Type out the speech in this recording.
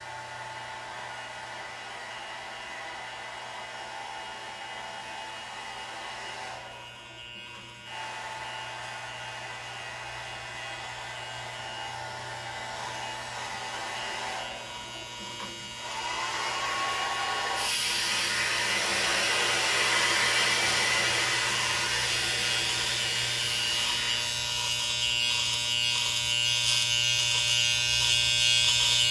(no speech)